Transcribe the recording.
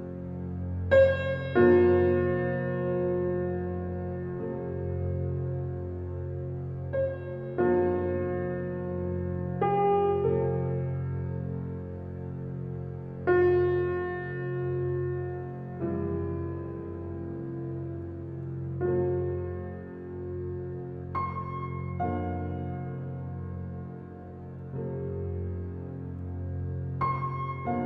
(no speech)